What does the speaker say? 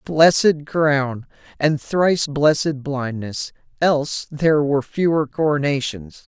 blessed crown, and thrice blessed blindness, else there were fewer coronations.